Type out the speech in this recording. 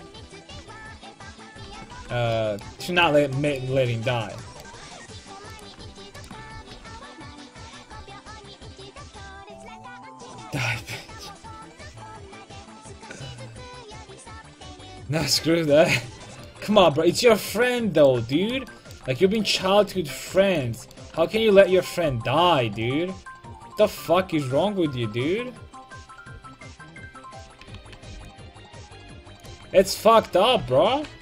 To not let him die. Die, bitch. No, screw that. Come on, bro. It's your friend, though, dude. Like, you've been childhood friends. How can you let your friend die, dude? What the fuck is wrong with you, dude? It's fucked up, bro.